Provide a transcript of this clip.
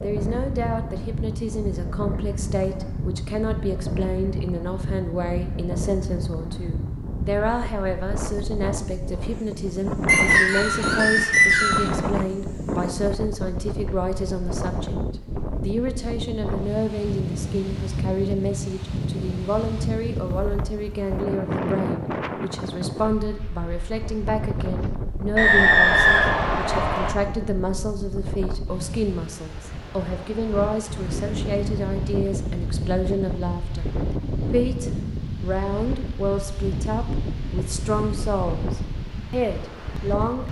There is no doubt that hypnotism is a complex state which cannot be explained in an offhand way in a sentence or two. There are, however, certain aspects of hypnotism which we may suppose sufficiently explained by certain scientific writers on the subject. The irritation of the nerve end in the skin has carried a message to the involuntary or voluntary ganglia of the brain, which has responded by reflecting back again nerve impulses which have contracted the muscles of the feet or skin muscles, or have given rise to associated ideas and explosion of laughter. Feet, round, well split up, with strong soles. Head, long